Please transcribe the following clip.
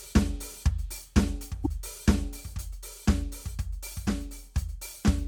(no speech)